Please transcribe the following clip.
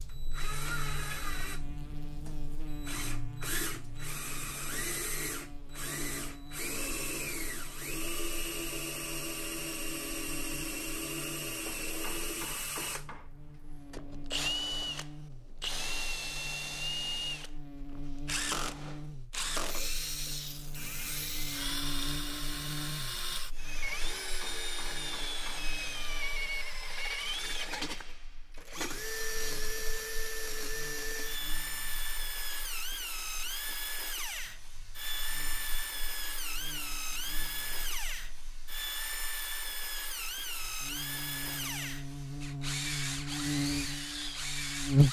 (no speech)